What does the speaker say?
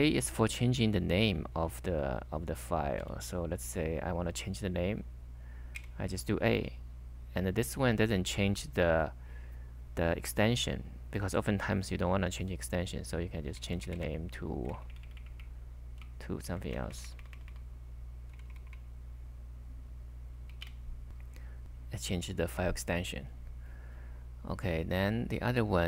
is for changing the name of the file. So let's say I want to change the name. I just do A, and this one doesn't change the extension, because oftentimes you don't want to change extension, so you can just change the name to something else. Let's change the file extension. Okay, then the other one